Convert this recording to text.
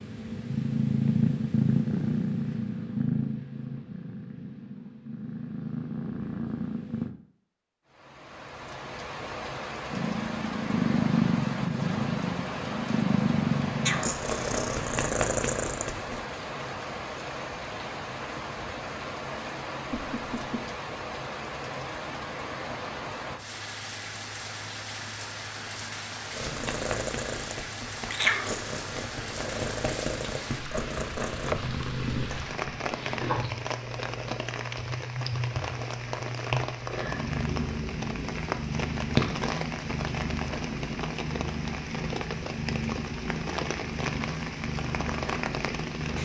(no speech)